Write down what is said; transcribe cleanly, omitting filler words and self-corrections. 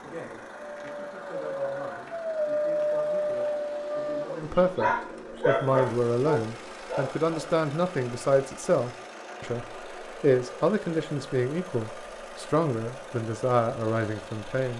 Perfect, if mind were alone, and could understand nothing besides itself, is, other conditions being equal, stronger than desire arising from pain.